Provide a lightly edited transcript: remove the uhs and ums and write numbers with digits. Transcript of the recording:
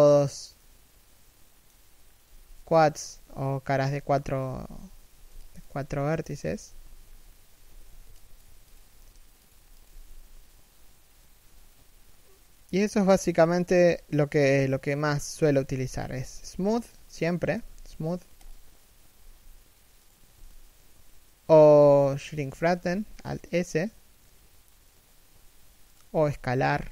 Dos quads o caras de 4 vértices. Y eso es básicamente lo que más suelo utilizar. Es smooth, siempre, smooth. O shrink flatten, alt S. O escalar.